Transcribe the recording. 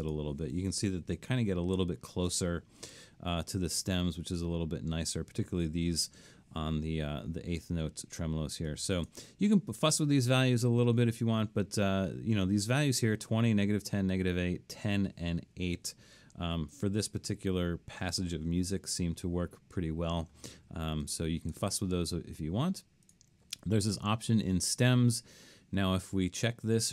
a little bit. You can see that they kind of get a little bit closer to the stems, which is a little bit nicer, particularly these on the eighth note tremolos here. So you can fuss with these values a little bit if you want, but you know, these values here, 20, -10, -8, 10, and 8, for this particular passage of music seem to work pretty well. So you can fuss with those if you want. There's this option in stems. Now, if we check this